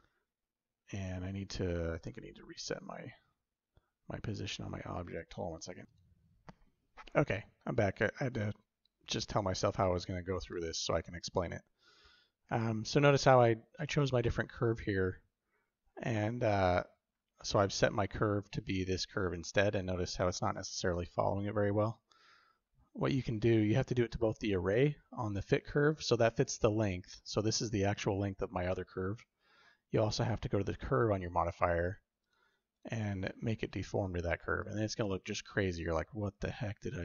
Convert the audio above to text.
And I think I need to reset my position on my object. Hold on 1 second. Okay, I'm back. I had to just tell myself how I was going to go through this so I can explain it. So notice how I chose my different curve here, and so I've set my curve to be this curve instead, and notice how it's not necessarily following it very well. What you can do, you have to do it to both the array on the fit curve, so that fits the length. So this is the actual length of my other curve. You also have to go to the curve on your modifier and make it deform to that curve, and then it's going to look just crazy. You're like, what the heck did I